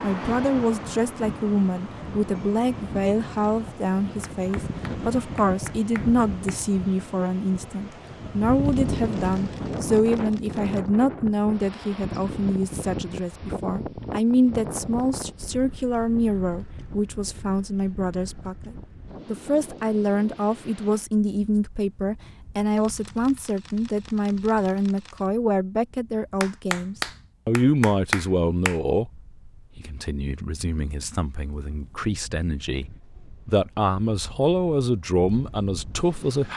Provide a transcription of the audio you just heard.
My brother was dressed like a woman, with a black veil half down his face, but of course it did not deceive me for an instant, nor would it have done so even if I had not known that he had often used such a dress before. I mean that small circular mirror which was found in my brother's pocket. The first I learned of it was in the evening paper, and I was at once certain that my brother and McCoy were back at their old games. "Oh, you might as well know," he continued, resuming his thumping with increased energy, "that I'm as hollow as a drum and as tough as a